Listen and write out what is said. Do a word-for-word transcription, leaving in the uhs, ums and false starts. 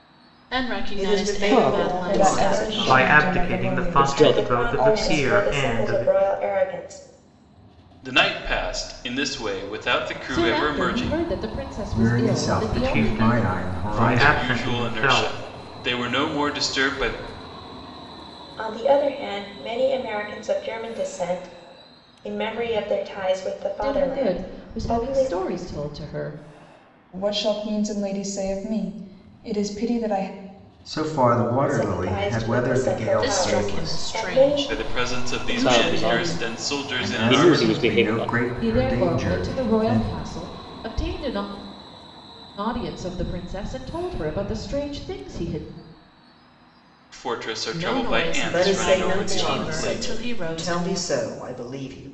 And recognized by abdicating the function both of the peer and of royal arrogance. The night passed in this way without the crew Soon ever emerging. Heard that the princess was ill, yourself, the the chief mine by usual inertia. They were no more disturbed by. On the other hand, many Americans of German descent, in memory of their ties with the fatherland, was having stories told to her. What shall queens and ladies say of me? It is pity that I... So far the water lily had weathered the gale. This struck him as strange. By the presence of these engineers and soldiers in an army, he was behaving no great He therefore went to the royal castle, obtained an audience of the princess, and told her about the strange things he had. Fortress are troubled by ants running over the chamber until he rose. Tell me so, I believe you.